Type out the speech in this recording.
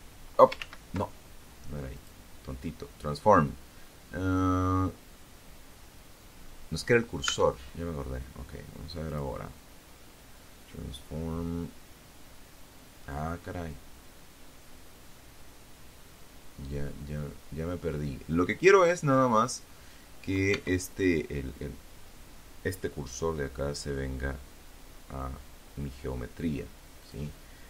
Oh, no era ahí. Tontito. Transform. No es que era el cursor. Ya me acordé. Ok, vamos a ver ahora. Transform. Ah, caray. Ya me perdí. Lo que quiero es nada más que este cursor de acá se venga a mi geometría, ¿sí?